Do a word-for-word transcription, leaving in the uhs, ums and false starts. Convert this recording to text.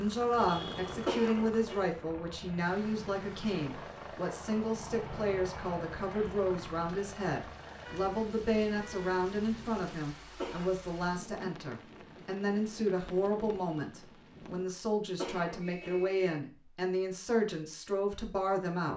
Jarrah, executing with his rifle, which he now used like a cane, what single-stick players call the covered rose round his head, leveled the bayonets around and in front of him, and was the last to enter. And then ensued a horrible moment, when the soldiers tried to make their way in, and the insurgents strove to bar them out.